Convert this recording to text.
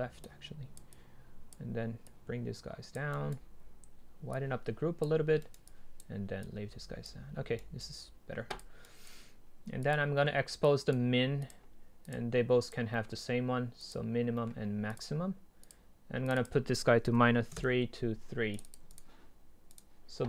left actually, and then bring these guys down, widen up the group a little bit, and then leave these guys down. Okay, this is better. And then I'm gonna expose the min, and they both can have the same one, so minimum and maximum. I'm gonna put this guy to -3 to 3. So